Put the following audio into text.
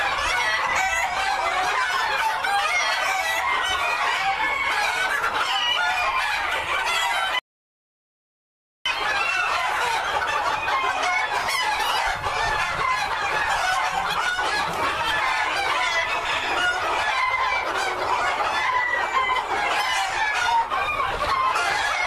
(no speech)